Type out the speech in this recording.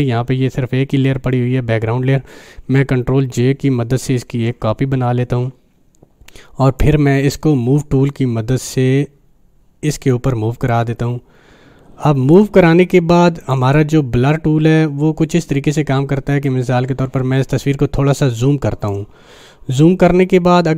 यहाँ पे ये सिर्फ एक ही लेयर पड़ी हुई है बैकग्राउंड लेयर। मैं कंट्रोल J की मदद से इसकी एक कॉपी बना लेता हूँ और फिर मैं इसको मूव टूल की मदद से इसके ऊपर मूव करा देता हूँ। अब मूव कराने के बाद हमारा जो ब्लर टूल है वो कुछ इस तरीके से काम करता है कि मिसाल के तौर पर मैं इस तस्वीर को थोड़ा सा जूम करता हूँ। जूम करने के बाद